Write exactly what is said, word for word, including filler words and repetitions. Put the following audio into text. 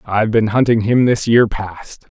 I've been hunting him this year past.